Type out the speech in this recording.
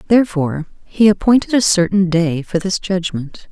Therefore, he appointed a certain day for this judgment,